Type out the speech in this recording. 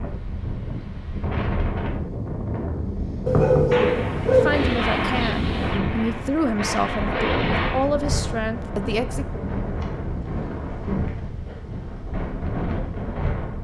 Find him if I can. And he threw himself on the door with all of his strength. At the